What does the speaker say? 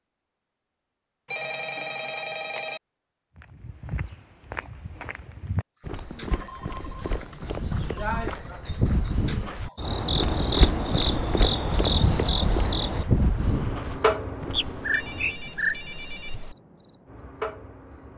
(no speech)